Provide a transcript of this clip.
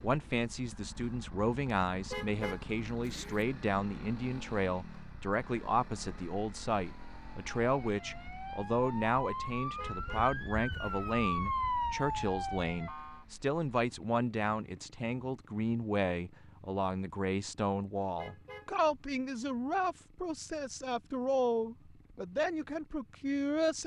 one fancies the student's roving eyes may have occasionally strayed down the Indian Trail directly opposite the old site, a trail which, although now attained to the proud rank of a lane, Churchill's Lane, still invites one down its tangled green way along the gray stone wall. Carping is a rough process after all, but then you can procure a